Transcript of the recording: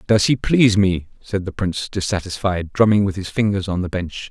"Does he please me?" said the prince, dissatisfied, drumming with his fingers on the bench.